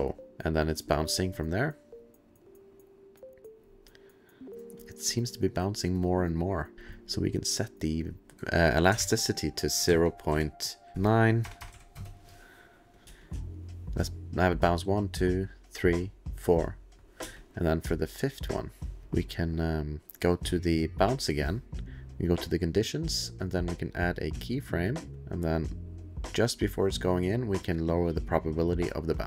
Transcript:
and then it's bouncing from there. It seems to be bouncing more and more. So we can set the elasticity to 0.9. Let's have it bounce 1, 2, 3, 4. And then for the 5th one, we can go to the bounce again. We go to the conditions, and then we can add a keyframe, and then just before it's going in, we can lower the probability of the bounce.